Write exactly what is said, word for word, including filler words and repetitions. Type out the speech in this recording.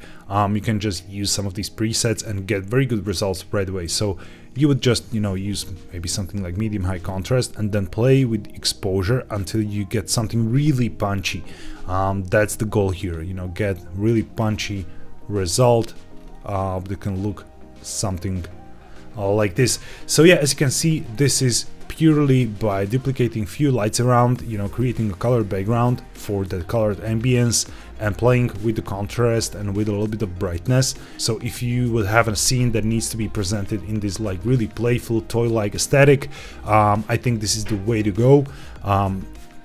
um, you can just use some of these presets and get very good results right away. So you would just, you know, use maybe something like medium high contrast and then play with exposure until you get something really punchy. Um, that's the goal here, you know, get really punchy result uh, that can look something uh, like this. So yeah, as you can see, this is purely by duplicating few lights around, you know, creating a color background for the colored ambience and playing with the contrast and with a little bit of brightness. So if you would have a scene that needs to be presented in this like really playful toy-like aesthetic, um, I think this is the way to go. Um,